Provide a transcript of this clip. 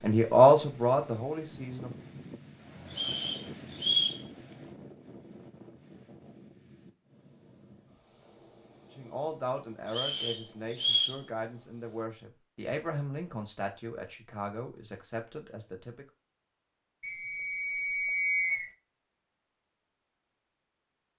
And he also brought the holy season of all doubt and error, gave his nation sure guidance in their worship. The Abraham Lincoln statue at Chicago is accepted as the typical